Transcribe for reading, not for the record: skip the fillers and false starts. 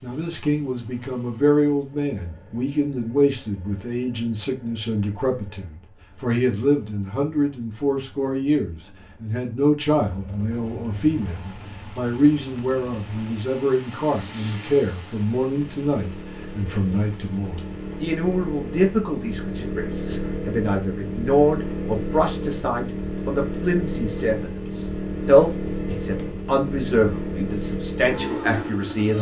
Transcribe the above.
Now this king was become a very old man, weakened and wasted with age and sickness and decrepitude, for he had lived 180 years, and had no child, male or female, by reason whereof he was ever in cart and care from morning to night, and from night to morn. The innumerable difficulties which it raises have been either ignored or brushed aside on the flimsiest evidence, though, except unreservedly, the substantial accuracy of